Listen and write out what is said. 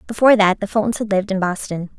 Before that, the Fultons had lived in Boston.